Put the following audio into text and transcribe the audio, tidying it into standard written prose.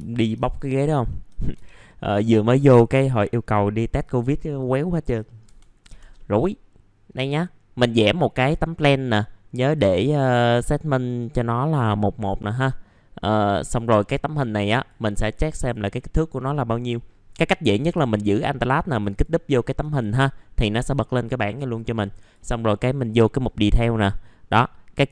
đi bóc cái ghế đó không? Vừa mới vô cái họ yêu cầu đi test Covid quéo hết trơn. Rối. Đây nhá, mình vẽ một cái tấm plan nè, nhớ để segment cho nó là 11 nè ha. Xong rồi cái tấm hình này á, mình sẽ check xem là cái kích thước của nó là bao nhiêu. Cái cách dễ nhất là mình giữ Alt Tab nè, mình kích đúp vô cái tấm hình ha, thì nó sẽ bật lên cái bảng này luôn cho mình. Xong rồi cái mình vô cái mục detail nè. Đó, cái